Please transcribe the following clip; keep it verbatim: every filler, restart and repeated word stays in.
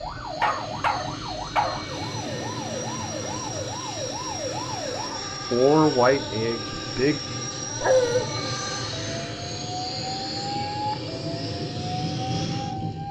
Four white eggs, big.